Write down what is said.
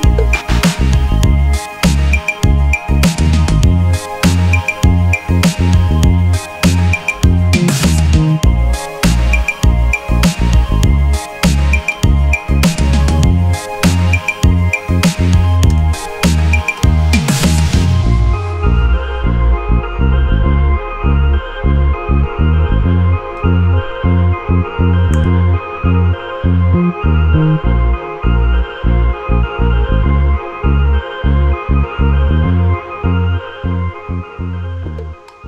(no speech)